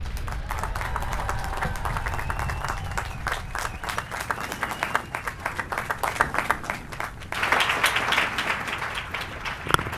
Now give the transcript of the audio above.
(no speech)